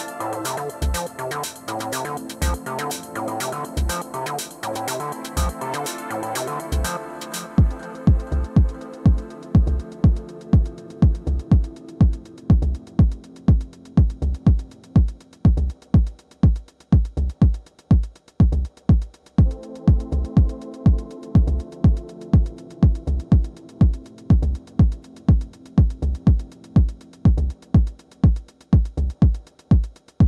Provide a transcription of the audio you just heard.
(no speech)